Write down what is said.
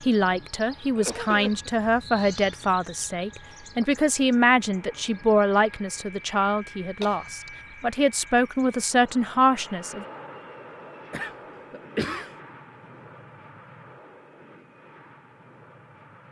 He liked her, he was kind to her for her dead father's sake, and because he imagined that she bore a likeness to the child he had lost, but he had spoken with a certain harshness of